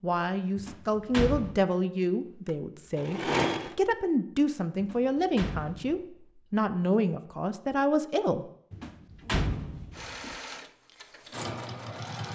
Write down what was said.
"Why, you skulking little devil, you," they would say, "get up and do something for your living, can't you?" not knowing, of course, that I was ill.